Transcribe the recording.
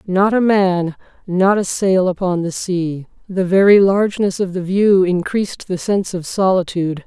Not a man, not a sail upon the sea. The very largeness of the view increased the sense of solitude.